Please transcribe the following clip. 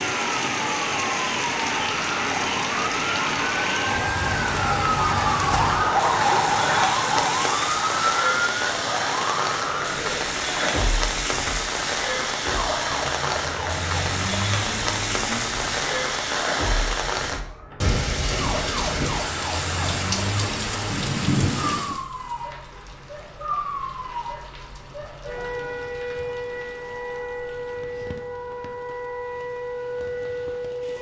(no speech)